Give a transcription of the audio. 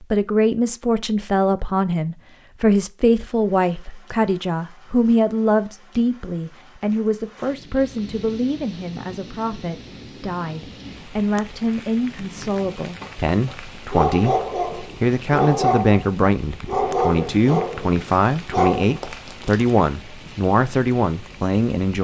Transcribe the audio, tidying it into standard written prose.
But a great misfortune fell upon him, for his faithful wife Kadijah, whom he had loved deeply, and who was the first person to believe in him as a prophet, died, and left him inconsolable. 10, 20. Here the countenance of the banker brightened. 22, 25, 28, 31. Noir 31, playing and enjoying.